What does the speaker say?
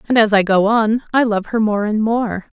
And as I go on, I love her more and more.